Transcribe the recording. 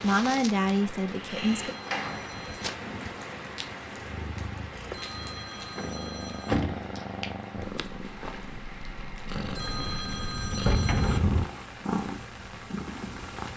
Mama and Daddy said the kittens could...